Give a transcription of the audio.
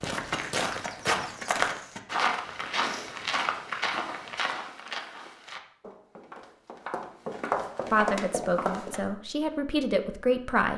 Father had spoken, so she had repeated it with great pride.